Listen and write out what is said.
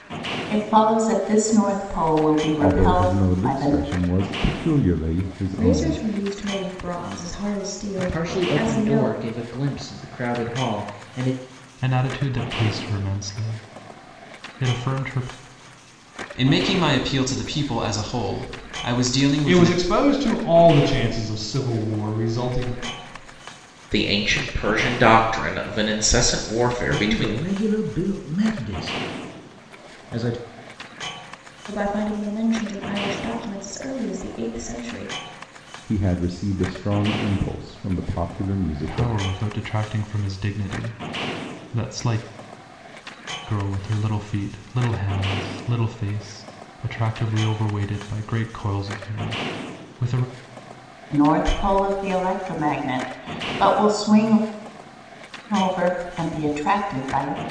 It follows that this North Pole will be repelled by the... was peculiarly his own. Razors were used to make bronze as hard as steel. A partially open door gave a glimpse of the crowded hall, and an attitude that pleased her immensely. It affirmed her... In making my appeal to the people as a whole, I was dealing with... It was exposed to all the chances of civil war resulting... The ancient Persian doctrine of an incessant warfare between... regular built Methodists. As I... by finding the mentions of Irish documents as early as the 8th century. He had received a strong impulse from the popular music. Power without detracting from his dignity. That slight girl with her little feet, little hands, little face, attractively overweighted by great coils of hair, with a... North Pole of the electromagnet, but will swing over and be attracted by it.